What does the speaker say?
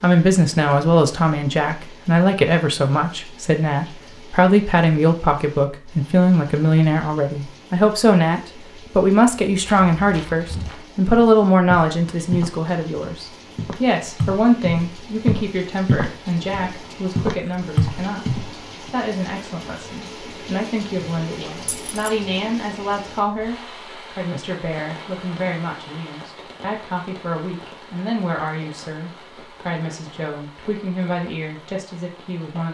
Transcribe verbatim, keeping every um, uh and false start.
I'm in business now as well as Tommy and Jack, and I like it ever so much, said Nat, proudly patting the old pocketbook and feeling like a millionaire already. I hope so, Nat, but we must get you strong and hearty first, and put a little more knowledge into this musical head of yours. Yes, for one thing, you can keep your temper, and Jack, who is quick at numbers, cannot. That is an excellent lesson, and I think you have learned it well. Naughty Nan, as the lads call her, cried Mister Bear, looking very much amused. I had coffee for a week, and then where are you, sir? Cried Missus Joe, tweaking him by the ear, just as if he was one of